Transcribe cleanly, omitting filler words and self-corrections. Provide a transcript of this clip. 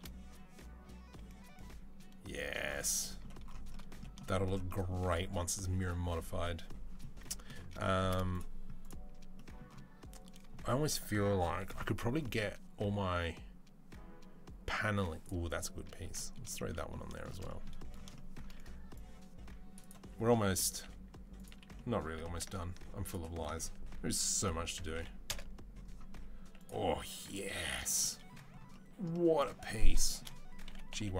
Yes. That'll look great once it's mirror modified. I always feel like I could probably get all my paneling. Ooh, that's a good piece. Let's throw that one on there as well. We're almost, not really almost done. I'm full of lies. There's so much to do. Oh, yes. What a piece. Gee,